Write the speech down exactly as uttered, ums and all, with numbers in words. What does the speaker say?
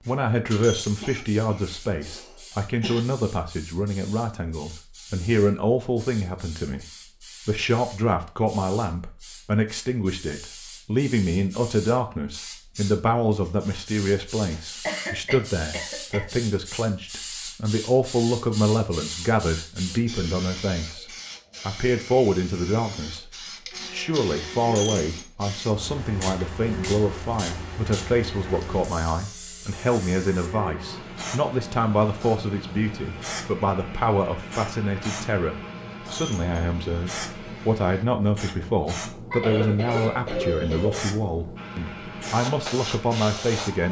When I had traversed some fifty yards of space, I came to another passage running at right angles, and here an awful thing happened to me. The sharp draft caught my lamp and extinguished it, leaving me in utter darkness, in the bowels of that mysterious place. I stood there, her fingers clenched, and the awful look of malevolence gathered and deepened on her face. I peered forward into the darkness. Surely, far away, I saw something like the faint glow of fire, but her face was what caught my eye, and held me as in a vice, not this time by the force of its beauty, but by the power of fascinated terror. Suddenly I observed, what I had not noticed before, that there was a narrow aperture in the rocky wall. I must look upon thy face again